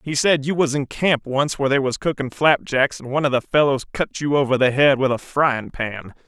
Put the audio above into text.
He said you was in camp once where they was cooking flapjacks and one of the fellows cut you over the head with a frying pan.